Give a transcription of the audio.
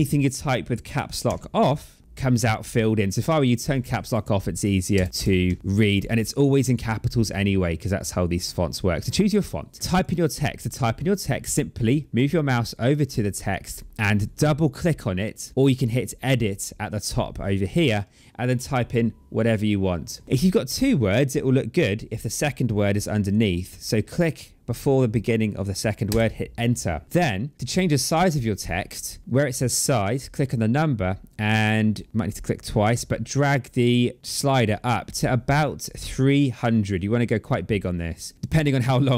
anything you type with caps lock off comes out filled in. So if I were you, turn caps lock off, it's easier to read, and it's always in capitals anyway, because that's how these fonts work. So choose your font, type in your text. To type in your text, simply move your mouse over to the text and double click on it, or you can hit edit at the top over here and then type in whatever you want. If you've got 2 words, it will look good if the second word is underneath. So click before the beginning of the second word, hit enter. Then to change the size of your text, where it says size, click on the number, and you might need to click twice, but drag the slider up to about 300. You want to go quite big on this, depending on how long